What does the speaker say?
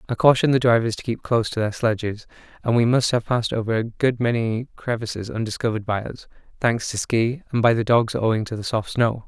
I cautioned the drivers to keep close to their sledges, and we must have passed over a good many crevices undiscovered by us, thanks to ski and by the dogs owing to the soft snow.